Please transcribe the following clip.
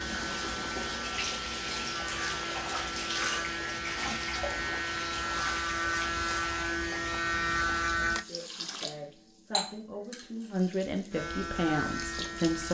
She said, something over 250 pounds. And so